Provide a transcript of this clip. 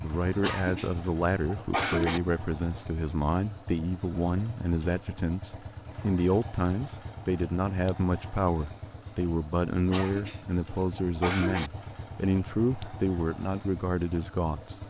The writer adds of the latter, who clearly represents to his mind the evil one and his adjutants. In the old times, they did not have much power. They were but annoyers and opposers of men, and in truth they were not regarded as gods.